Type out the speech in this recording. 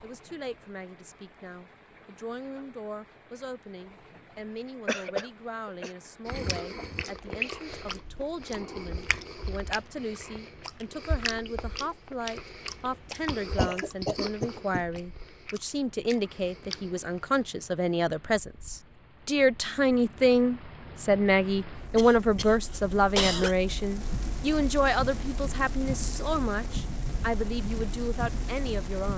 It was too late for Maggie to speak now. The drawing-room door was opening, and Minnie was already growling in a small way at the entrance of a tall gentleman, who went up to Lucy and took her hand with a half-polite, half-tender glance and tone of inquiry, which seemed to indicate that he was unconscious of any other presence. "Dear tiny thing," said Maggie, in one of her bursts of loving admiration. "You enjoy other people's happiness so much, I believe you would do without any of your own."